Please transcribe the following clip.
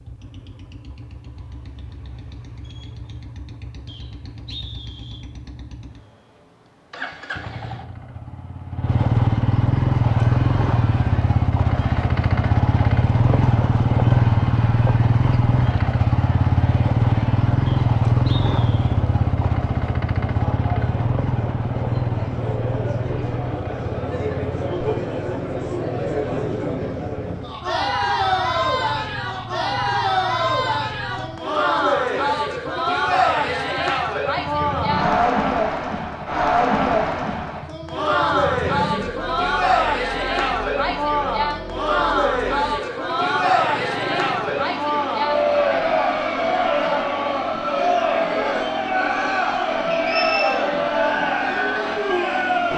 (no speech)